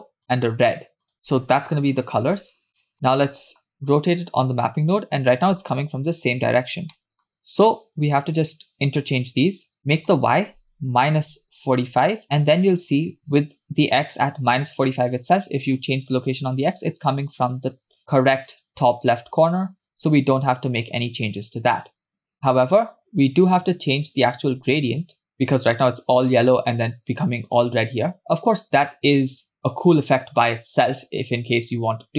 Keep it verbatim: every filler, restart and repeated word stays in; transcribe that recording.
and a red. So that's going to be the colors. Now let's rotate it on the mapping node, and right now it's coming from the same direction. So we have to just interchange these, make the Y minus forty-five, and then you'll see with the X at minus forty-five itself, if you change the location on the X, it's coming from the correct top left corner. So we don't have to make any changes to that. However, we do have to change the actual gradient because right now it's all yellow and then becoming all red here. Of course, that is a cool effect by itself if in case you want to do